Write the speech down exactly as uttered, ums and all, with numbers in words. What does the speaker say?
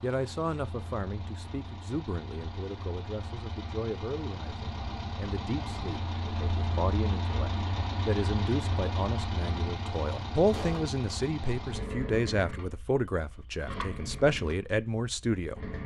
Yet I saw enough of farming to speak exuberantly in political addresses of the joy of early rising and the deep sleep, both of body and intellect, that is induced by honest manual toil. The whole thing was in the city papers a few days after with a photograph of Jeff taken specially at Ed Moore's studio.